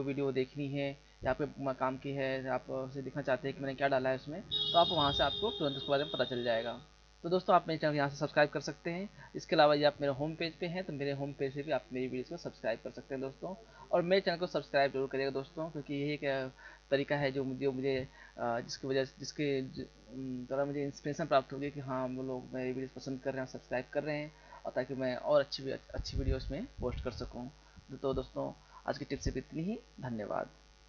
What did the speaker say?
Video देखनी है या आपके काम की है, आप उसे देखना चाहते हैं कि मैंने क्या डाला है उसमें, तो आप वहाँ से आपको तुरंत उसके बारे में पता चल जाएगा। तो दोस्तों आप मेरे चैनल यहाँ से सब्सक्राइब कर सकते हैं। इसके अलावा यदि आप मेरे होम पेज पे हैं तो मेरे होम पेज से भी आप मेरी वीडियोस को सब्सक्राइब कर सकते हैं दोस्तों। और मेरे चैनल को सब्सक्राइब जरूर करिएगा दोस्तों, क्योंकि यही एक तरीका है जो मुझे जिसके द्वारा मुझे इंस्पिरेशन प्राप्त होगी कि हाँ वो लोग मेरी वीडियोस पसंद कर रहे हैं, सब्सक्राइब कर रहे हैं, और ताकि मैं और अच्छी वीडियोस में पोस्ट कर सकूँ। तो दोस्तों आज की टिप सिर्फ इतनी ही। धन्यवाद।